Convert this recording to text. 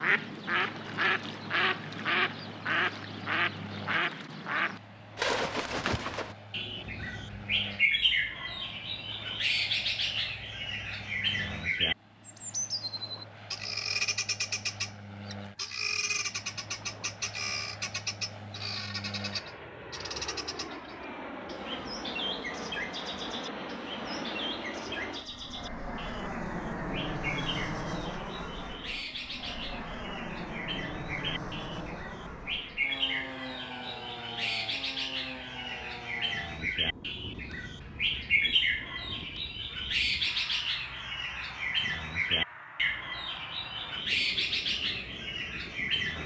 (no speech)